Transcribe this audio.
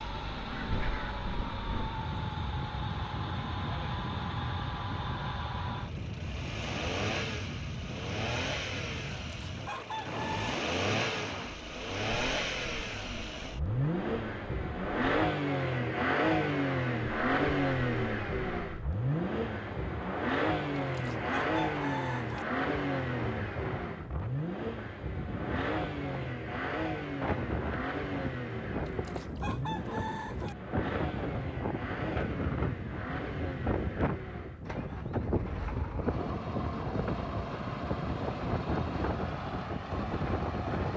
(no speech)